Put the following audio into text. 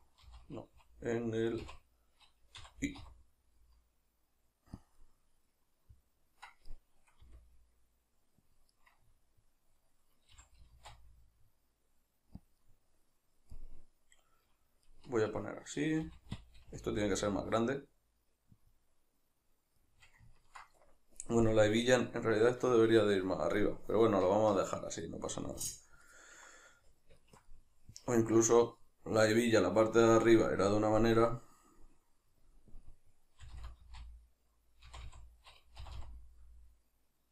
no, en el I. Voy a poner así. Esto tiene que ser más grande. Bueno, la hebilla, en realidad esto debería de ir más arriba. Pero bueno, lo vamos a dejar así, no pasa nada. O incluso la hebilla, la parte de arriba era de una manera.